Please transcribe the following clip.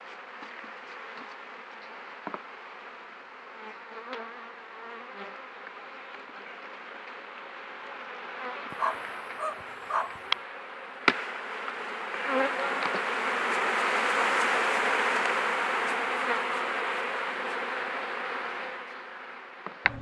(no speech)